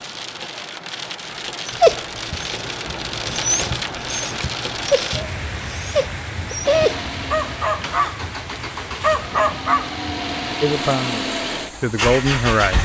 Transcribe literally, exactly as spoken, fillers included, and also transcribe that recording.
To the pond, to the golden horizon.